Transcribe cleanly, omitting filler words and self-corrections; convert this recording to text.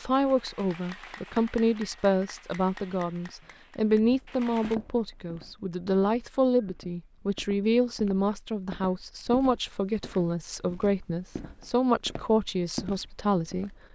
Fireworks over, the company dispersed about the gardens, and beneath the marble porticos, with the delightful liberty which reveals in the master of the house so much forgetfulness of greatness, so much courteous hospitality.